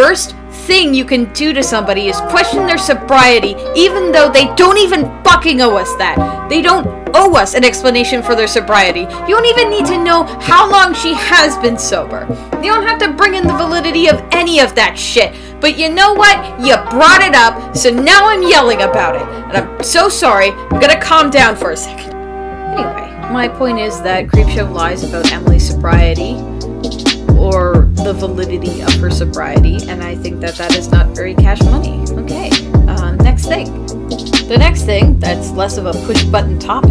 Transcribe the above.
First thing you can do to somebody is question their sobriety, even though they don't even fucking owe us that. They don't owe us an explanation for their sobriety. You don't even need to know how long she has been sober. You don't have to bring in the validity of any of that shit. But you know what? You brought it up, so now I'm yelling about it. And I'm so sorry. I'm gonna calm down for a second. Anyway, my point is that Creepshow lies about Emily's sobriety, or the validity of her sobriety, and I think that that is not very cash money. Okay, next thing. The next thing that's less of a push-button topic